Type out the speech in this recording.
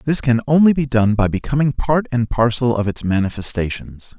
This can only be done by becoming part and parcel of its manifestations.